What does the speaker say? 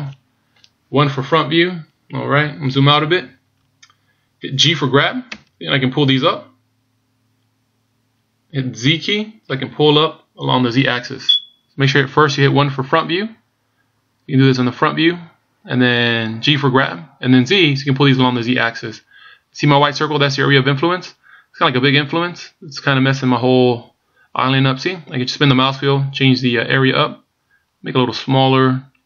1 for front view. All right, I'm zoom out a bit. Hit G for grab, and I can pull these up. Hit Z key, so I can pull up along the Z axis. So make sure at first you hit 1 for front view. You can do this on the front view, and then G for grab, and then Z, so you can pull these along the Z axis. See my white circle? That's the area of influence. It's kind of like a big influence. It's kind of messing my whole island up. See, I can just spin the mouse wheel, change the area up, make it a little smaller,